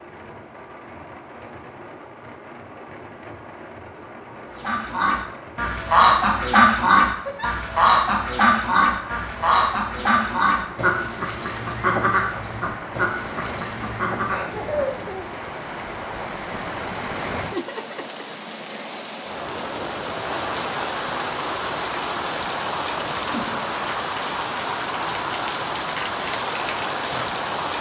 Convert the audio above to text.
(no speech)